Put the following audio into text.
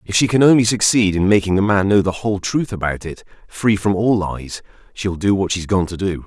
If she can only succeed in making the man know the whole truth about it, free from all lies, she'll do what she's gone to do.